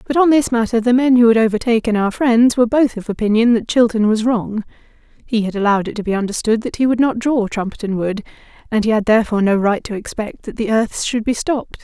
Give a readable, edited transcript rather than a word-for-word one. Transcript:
But on this matter the men who had overtaken our friends were both of opinion that Chiltern was wrong. He had allowed it to be understood that he would not draw Trumpeton Wood, and he had therefore no right to expect that the earths should be stopped.